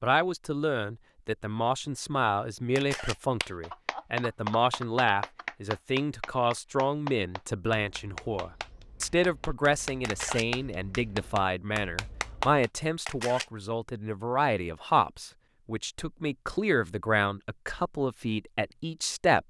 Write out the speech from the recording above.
But I was to learn that the Martian smile is merely perfunctory, and that the Martian laugh is a thing to cause strong men to blanch in horror. Instead of progressing in a sane and dignified manner, my attempts to walk resulted in a variety of hops, which took me clear of the ground a couple of feet at each step